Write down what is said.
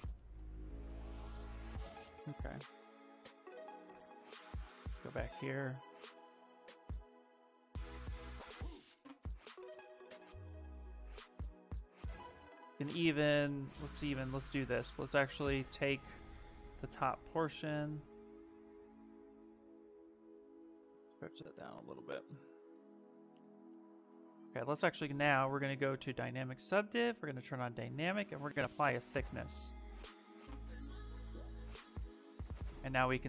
Okay. Go back here. And let's do this. Let's actually take the top portion. Stretch that down a little bit. Okay, let's actually, now we're going to go to dynamic subdiv. We're going to turn on dynamic and we're going to apply a thickness. And now we can